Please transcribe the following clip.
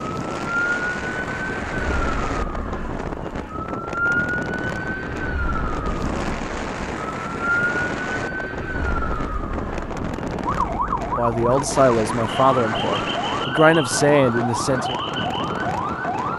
By the old sailors, my father employed, a grain of sand in the center.